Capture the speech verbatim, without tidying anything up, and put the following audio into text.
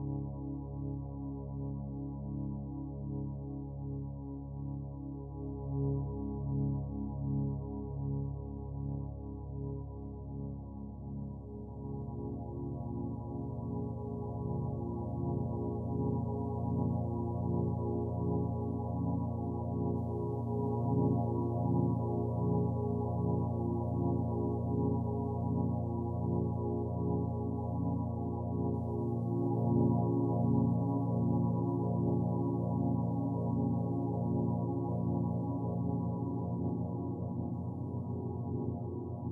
(no speech)